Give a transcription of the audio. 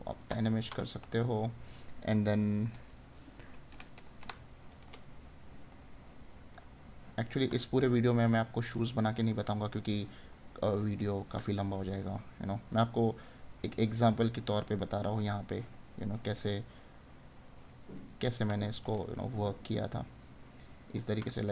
आप डायनामिक कर सकते हो। एंड देन एक्चुअली इस पूरे वीडियो में मैं आपको शूज़ बना के नहीं बताऊंगा क्योंकि वीडियो काफ़ी लंबा हो जाएगा। मैं आपको एक एग्जांपल के तौर पे बता रहा हूँ यहाँ पे कैसे मैंने इसको वर्क किया था इस तरीके से।